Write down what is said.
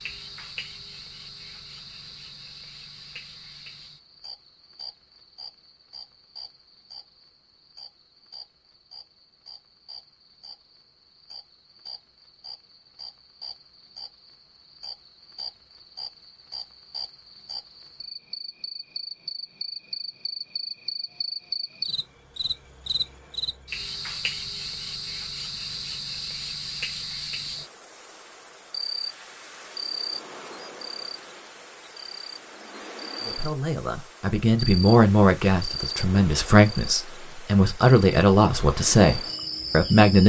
Tell Layla, I began to be more and more aghast at this tremendous frankness, and was utterly at a loss what to say. Of magnanimity